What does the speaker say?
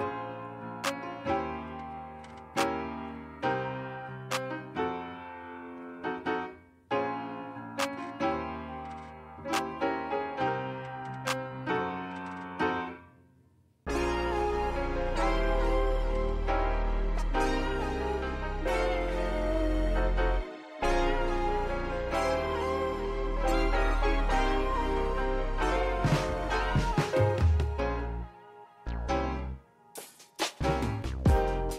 (no speech)